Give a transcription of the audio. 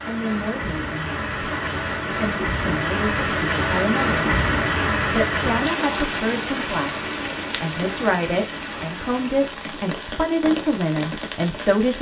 more that Strana had preferred some flax, and had dried it, and combed it, and spun it into linen, and sewed it